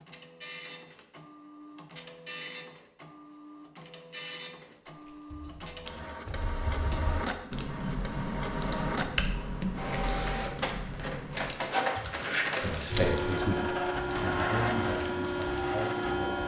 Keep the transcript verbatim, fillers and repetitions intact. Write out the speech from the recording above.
Aspetta, scusa.